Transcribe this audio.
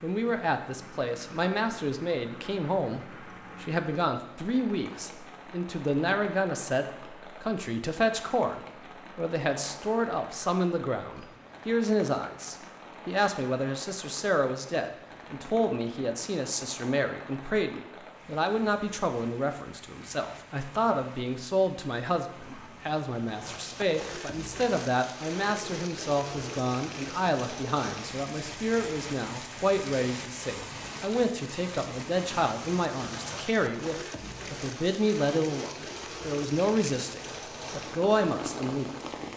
When we were at this place, my master's maid came home. She had been gone 3 weeks into the Narragansett country to fetch corn, where they had stored up some in the ground. Tears in his eyes. He asked me whether his sister Sarah was dead, and told me he had seen his sister Mary, and prayed me that I would not be troubled in reference to himself. I thought of being sold to my husband, as my master spake, but instead of that, my master himself was gone, and I left behind, so that my spirit was now quite ready to sing. I went to take up the dead child in my arms to carry it with me, but they bid me let it alone. There was no resisting, but go I must and leave.